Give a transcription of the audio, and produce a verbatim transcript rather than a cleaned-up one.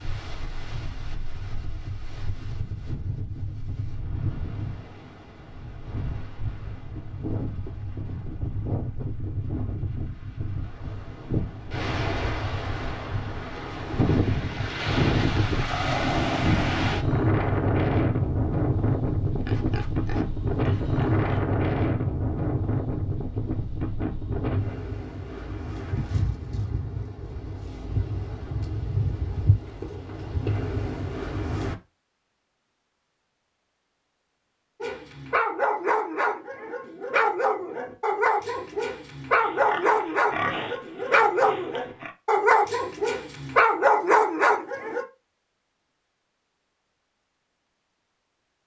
(no speech)